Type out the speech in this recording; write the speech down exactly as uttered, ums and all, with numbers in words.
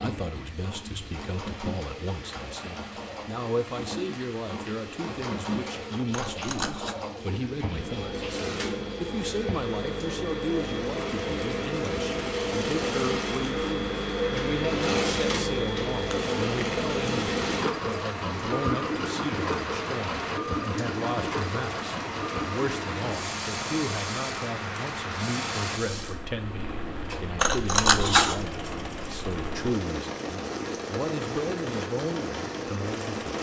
I thought it was best to speak out to Paul at once, and I said, "Now, if I save your life, there are two things which you must do." When he read my thoughts, he said, "If you save my life, you shall do as your wife did to you, end my ship, and take her where you please." And we had not set sail long, when we fell in with a ship that had been blown up to sea by a storm, and had lost her masts. And worse than all, her crew had not got an ounce of meat or bread for ten days. It is put in no words why, so true was it. What is bred in the bone will come out of the flesh.